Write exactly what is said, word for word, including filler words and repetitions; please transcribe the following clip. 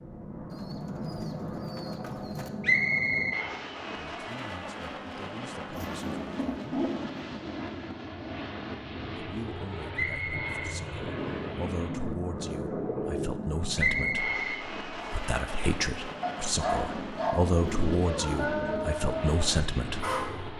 Although towards you, I felt no sentiment but that of hatred, Socorro. Although towards you, I felt no sentiment